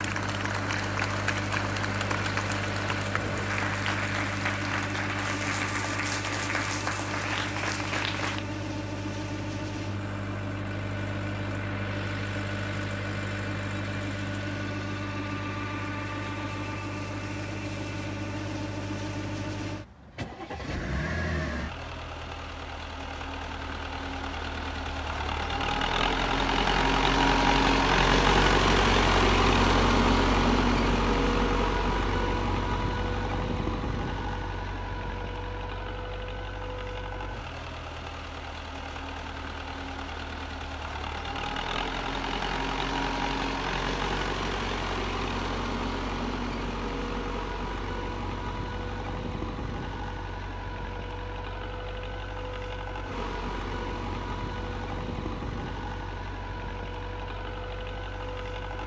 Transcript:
(no speech)